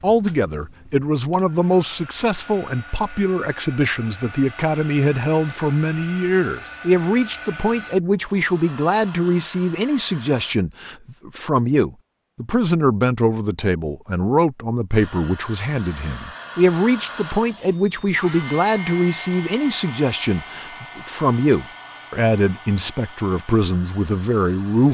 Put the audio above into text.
Altogether, it was one of the most successful and popular exhibitions that the Academy had held for many years. We have reached the point at which we shall be glad to receive any suggestion from you. The prisoner bent over the table and wrote on the paper which was handed him. We have reached the point at which we shall be glad to receive any suggestion from you, added Inspector of Prisons with a very rueful